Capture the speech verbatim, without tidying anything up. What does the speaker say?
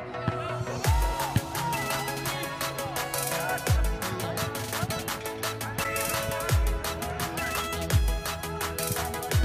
(no speech)